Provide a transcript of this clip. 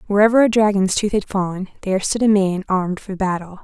Wherever a dragon's tooth had fallen, there stood a man armed for battle.